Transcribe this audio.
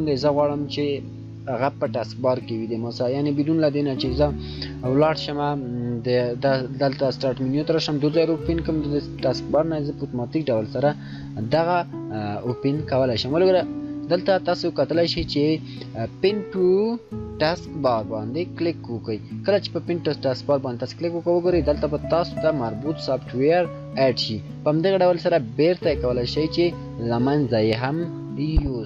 زغړم چې هغه په ټاسک بار کې وي د مسا یعنی بدون لدینه چې زه ولاړ شم د دلته سٹارټ منیو ته راشم 2000 اوپن کوم د ټاسک بار نه زه په اتوماتیک ډول سره دغه اوپن کولای شم ولګره دلته تاسو کتلای شئ چې پین ټو ټاسک بار باندې کلیک وکړئ کله چې په پین ټو ټاسک بار باندې تاسو کلیک وکړئ دلته په تاسو ته مربوط سافټویر اډ شي په همدغه ډول سره بیرته کولای شئ چې لمنځه یې هم یوز